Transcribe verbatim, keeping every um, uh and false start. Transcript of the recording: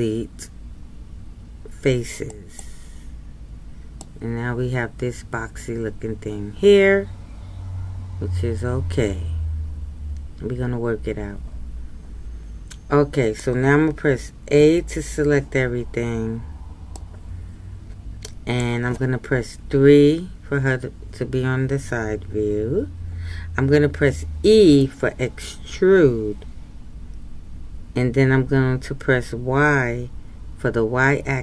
Eight faces. And now we have this boxy looking thing here, which is okay. We're going to work it out. Okay, so now I'm going to press A to select everything. And I'm going to press three for her to, to be on the side view. I'm going to press E for extrude. And then I'm going to press Y for the Y-axis